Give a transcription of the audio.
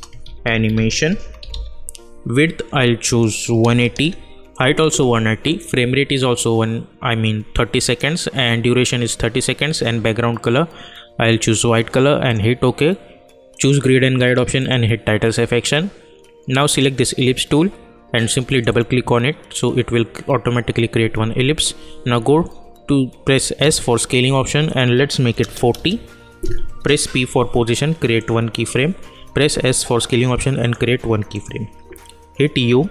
animation, width I'll choose 180, height also 180, frame rate is also 30 seconds, and duration is 30 seconds, and background color I'll choose white color and hit OK. Choose grid and guide option and hit title safe action. Now select this ellipse tool and simply double click on it, so it will automatically create one ellipse. Now go to press S for scaling option and let's make it 40. Press P for position, create one keyframe. Press S for scaling option and create one keyframe. Hit U